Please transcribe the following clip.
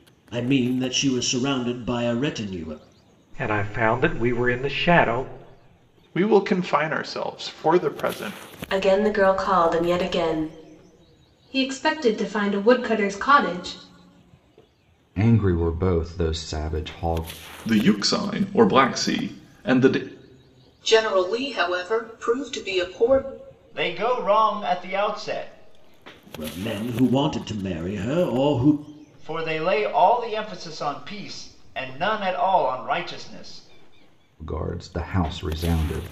I mean that she was surrounded by a retinue. And I found that we were in the shadow. We will confine ourselves for the present. Again the girl called, and yet again. He expected to find a woodcutter's cottage. Angry were both those savage hogs. The Euxine, or Black Sea, and the... General Lee, however, proved to be a poor... They go wrong at the outset. Well, men who wanted to marry her, or who... For they lay all the emphasis on peace, and none at all on righteousness. Guards, the house resounded.